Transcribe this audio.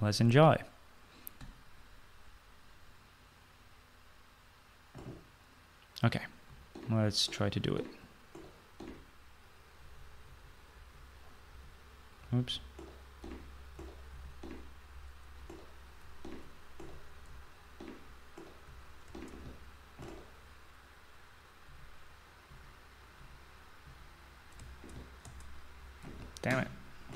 Let's enjoy. Okay, let's try to do it. Oops. Damn it.